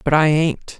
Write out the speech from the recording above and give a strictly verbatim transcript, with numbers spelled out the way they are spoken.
But I ain't.